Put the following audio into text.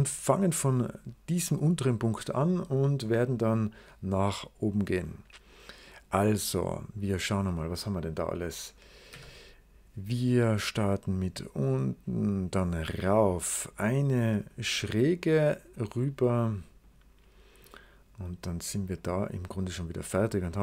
fangen von diesem unteren Punkt an und werden dann nach oben gehen. Also, wir schauen einmal, was haben wir denn da alles? Wir starten mit unten, dann rauf, eine Schräge rüber und dann sind wir da im Grunde schon wieder fertig und haben